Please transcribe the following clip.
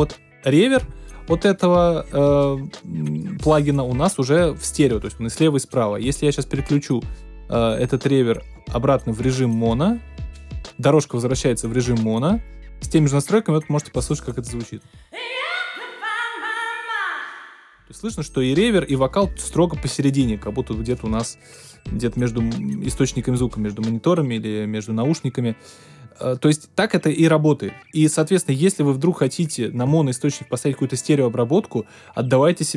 Вот ревер от этого плагина у нас уже в стерео, то есть он и слева, и справа. Если я сейчас переключу этот ревер обратно в режим моно, дорожка возвращается в режим моно, с теми же настройками вы можете послушать, как это звучит. Слышно, что и ревер, и вокал строго посередине, как будто где-то у нас между источниками звука, между мониторами или между наушниками. То есть так это и работает. И, соответственно, если вы вдруг хотите на моноисточник поставить какую-то стереообработку, отдавайте себе